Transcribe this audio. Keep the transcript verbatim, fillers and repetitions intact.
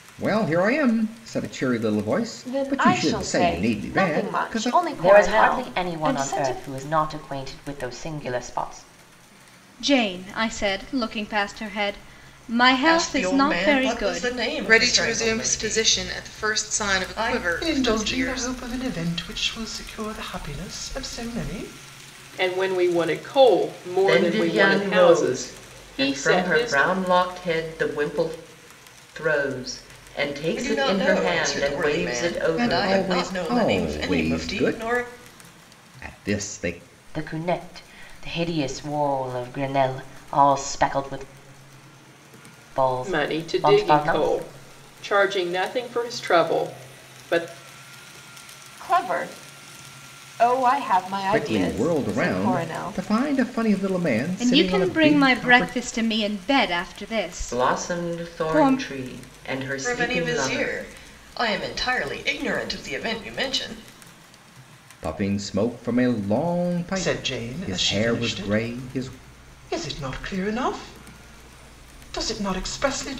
Well, here I am, said a cheery little voice. Then but you I shouldn't say you need me bad. Nothing much, only there is hardly anyone on Earth who is not acquainted with those singular spots. Jane, I said, looking past her head, my health is not very good. What was the name? Ready to resume his position at the first sign of a quiver. I'm indulging the hope of an event which will secure the happiness of so many. And when we wanted coal more then than we wanted houses, he and from her brown-locked head the wimple throws, and takes it in her hand and waves it over. And I always know the name of any mufti, nor... At this they... The cunette, the hideous wall of Grenelle, all speckled with balls. Money to dig in coal, charging nothing for his trouble, but... Clever. Oh, I have my ideas. Whirled around to find a funny little man. And you can bring my breakfast to me in bed after this. Blossomed thorn tree and her sleeping lover. I am entirely ignorant of the event you mention. Puffing smoke from a long pipe, said Jane. His hair was grey. His is it not clear enough? Does it not expressly